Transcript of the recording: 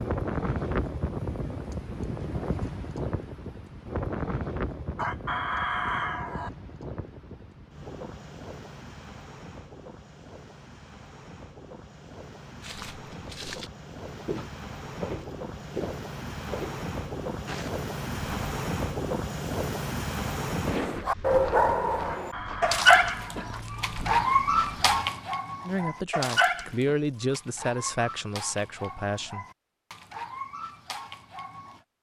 At the drive, clearly just the satisfaction of sexual passion.